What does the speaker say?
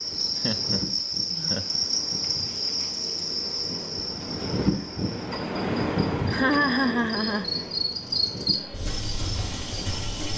(no speech)